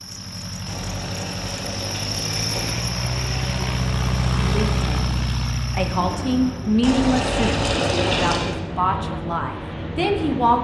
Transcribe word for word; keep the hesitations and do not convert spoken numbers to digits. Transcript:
A halting, meaningless sentence about his botch of life. Then he walked